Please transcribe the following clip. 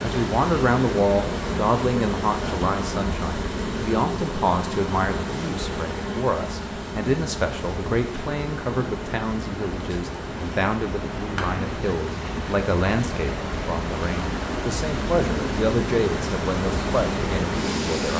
As we wandered round the wall, dawdling in the hot July sunshine, we often paused to admire the view spread before us, and in especial the great plain covered with towns and villages, and bounded with a blue line of hills, like a landscape from the rain. The same pleasure the other jades had let us flesh again before their